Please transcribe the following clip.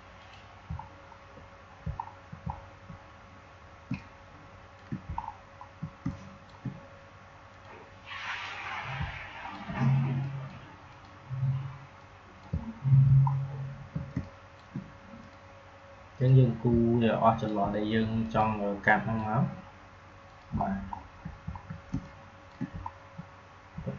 Chẳng dừng cu ở chân lọ để dừng cho cam ăn máu mà